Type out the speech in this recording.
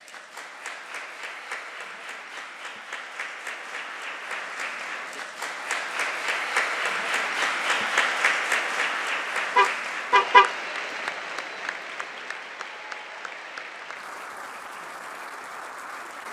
(no speech)